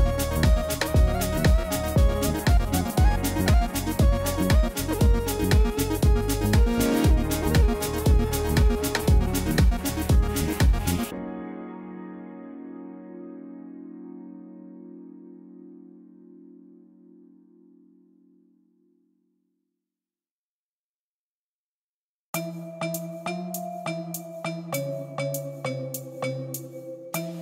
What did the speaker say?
(no speech)